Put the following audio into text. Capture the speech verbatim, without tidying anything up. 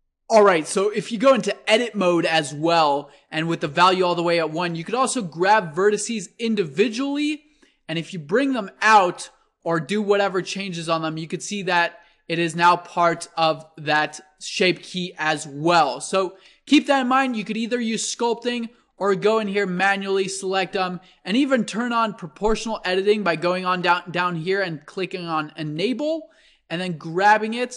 All right, so if you go into edit mode as well, and with the value all the way at one, you could also grab vertices individually, and if you bring them out or do whatever changes on them, you could see that it is now part of that shape key as well. So keep that in mind. You could either use sculpting or go in here, manually select them, and even turn on proportional editing by going on down, down here and clicking on enable, and then grabbing it